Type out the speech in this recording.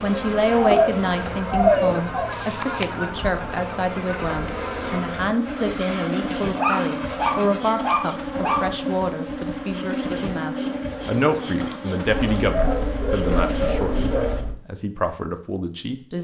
When she lay awake at night thinking of home, a cricket would chirp outside the wigwam, and a hand slip in a leaf full of berries, or a bark cup of fresh water for the feverish little mouth. "A note for you from the Deputy Governor," said the master shortly, as he proffered a folded sheet.